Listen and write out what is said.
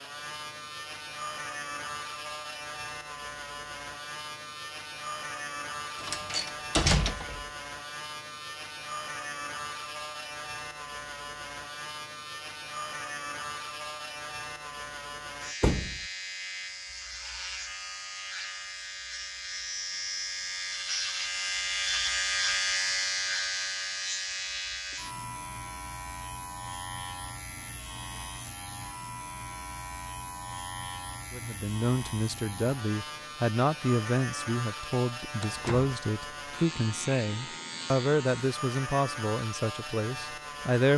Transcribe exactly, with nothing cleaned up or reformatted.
would have been known to Mister Dudley had not the events we have told disclosed it. Who can say, however, that this was impossible in such a place? I therefore